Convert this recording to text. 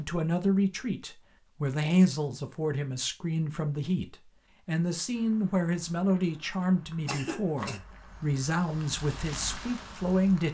to another retreat, where the hazels afford him a screen from the heat, and the scene where his melody charmed me before resounds with his sweet flowing ditty.